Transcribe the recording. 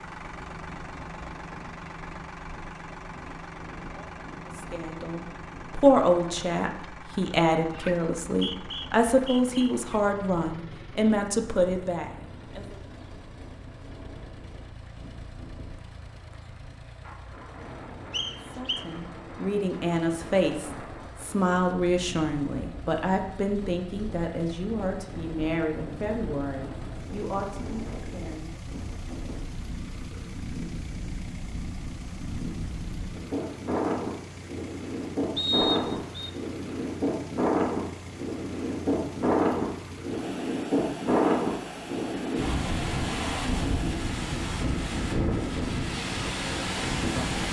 Scandal. Poor old chap, he added carelessly. I suppose he was hard run and meant to put it back. Sutton, reading Anna's face, smiled reassuringly. But I've been thinking that as you are to be married in February, you ought to be prepared.